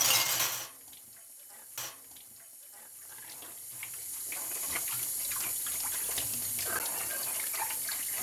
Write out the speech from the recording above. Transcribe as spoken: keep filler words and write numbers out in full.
(no speech)